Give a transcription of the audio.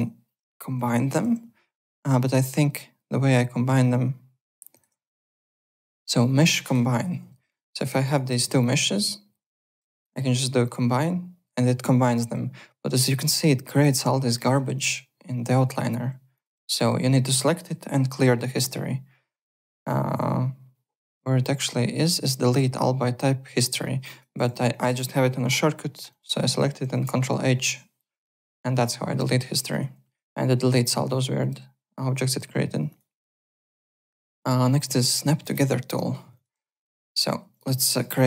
combine them, but I think the way I combine them, so mesh combine. So if I have these two meshes, I can just do combine and it combines them. But as you can see, it creates all this garbage in the outliner. So you need to select it and clear the history. Where it actually is delete all by type history. But I just have it in a shortcut, so I select it and Ctrl-H, and that's how I delete history. And it deletes all those weird objects it created. Next is Snap Together tool. So let's create